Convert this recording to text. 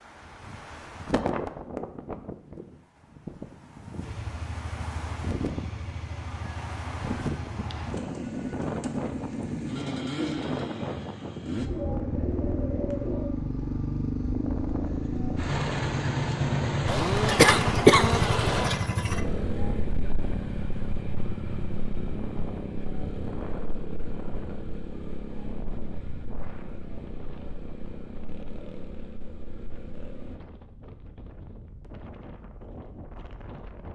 (no speech)